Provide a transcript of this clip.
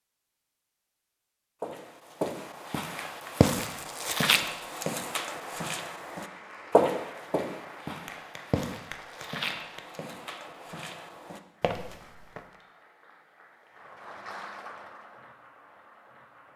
(no speech)